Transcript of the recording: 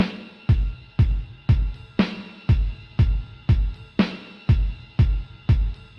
(no speech)